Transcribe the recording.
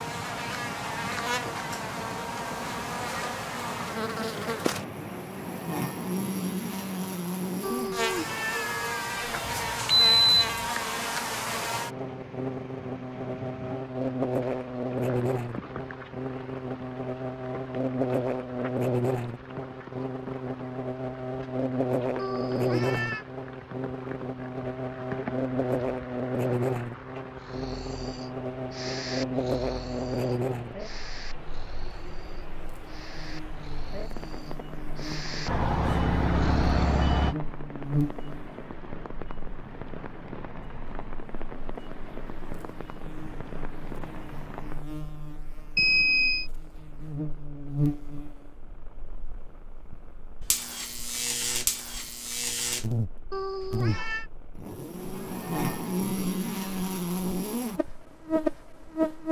(no speech)